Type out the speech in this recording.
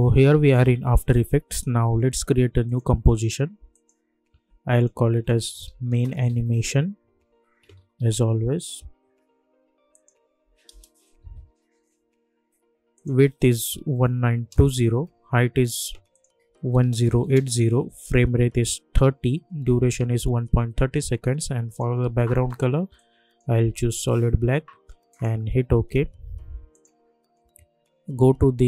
So here we are in After Effects. Now let's create a new composition. I'll call it as main animation as always. Width is 1920, height is 1080, frame rate is 30, duration is 1.30 seconds, and for the background color I'll choose solid black and hit OK. Go to the